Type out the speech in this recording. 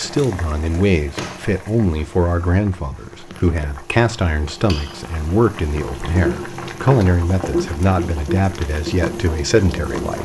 still done in ways fit only for our grandfathers, who had cast-iron stomachs and worked in the open air. Culinary methods have not been adapted as yet to a sedentary life.